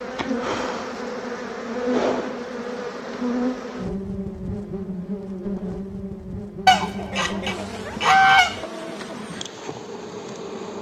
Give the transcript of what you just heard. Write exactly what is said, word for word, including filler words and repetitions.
(no speech)